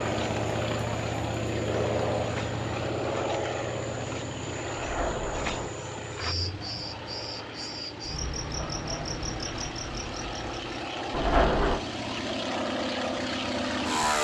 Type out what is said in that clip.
(no speech)